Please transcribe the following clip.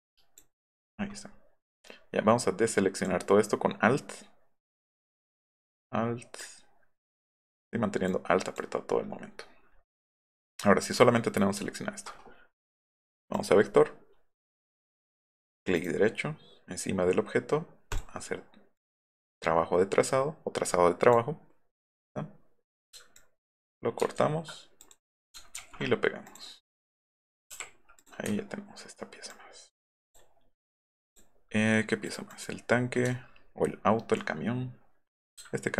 Ahí está. Ya vamos a deseleccionar todo esto con Alt. Estoy manteniendo Alt apretado todo el momento. Ahora sí, solamente tenemos que seleccionar esto. Vamos a vector. Clic derecho encima del objeto. Hacer trabajo de trazado o trazado de trabajo. ¿Sí? Lo cortamos y lo pegamos. Ahí ya tenemos esta pieza más. ¿Qué pieza más? El tanque o el auto, el camión. Este camión